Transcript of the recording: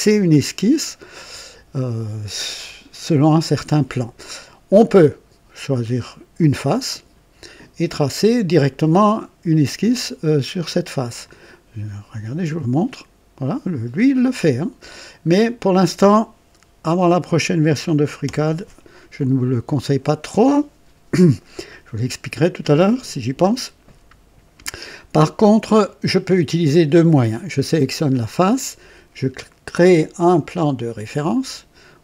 C'est une esquisse selon un certain plan. On peut choisir une face et tracer directement une esquisse sur cette face. Regardez, je vous le montre. Voilà, lui, il le fait. Hein. Mais pour l'instant, avant la prochaine version de FreeCAD, je ne vous le conseille pas trop. Je vous l'expliquerai tout à l'heure, si j'y pense. Par contre, je peux utiliser deux moyens. Je sélectionne la face, je crée un plan de référence.